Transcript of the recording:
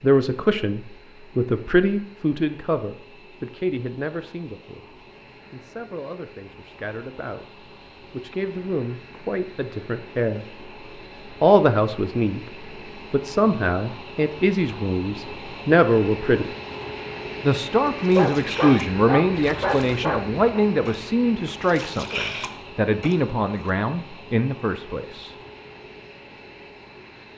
There was a cushion with a pretty fluted cover that Katy had never seen before, and several other things were scattered about, which gave the room quite a different air. All the house was neat, but somehow Aunt Izzie's rooms never were pretty. The stark means of exclusion remained the explanation of lightning that was seen to strike something that had been upon the ground in the first place.